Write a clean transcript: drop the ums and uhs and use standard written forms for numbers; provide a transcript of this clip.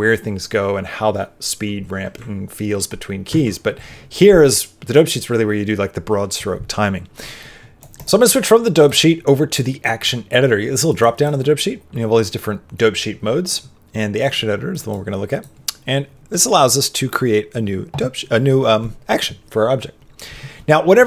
where things go and how that speed ramping feels between keys. But here is the dope sheet's really where you do like the broad stroke timing. So I'm going to switch from the dope sheet over to the action editor. This little drop down in the dope sheet. You have all these different dope sheet modes, and the action editor is the one we're going to look at. And this allows us to create a new action for our object. Now, whatever